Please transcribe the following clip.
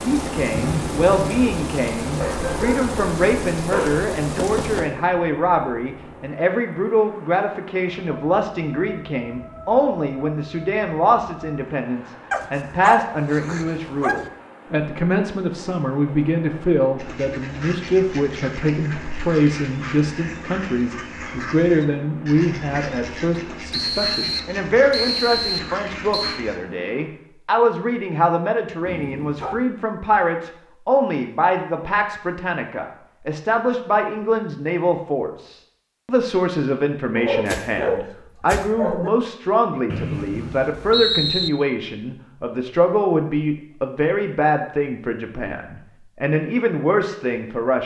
Peace came, well-being came, freedom from rape and murder and torture and highway robbery, and every brutal gratification of lust and greed came only when the Sudan lost its independence and passed under English rule. At the commencement of summer, we began to feel that the mischief which had taken place in distant countries was greater than we had at first suspected. In a very interesting French book the other day, I was reading how the Mediterranean was freed from pirates only by the Pax Britannica, established by England's naval force. With the sources of information at hand, I grew most strongly to believe that a further continuation of the struggle would be a very bad thing for Japan, and an even worse thing for Russia.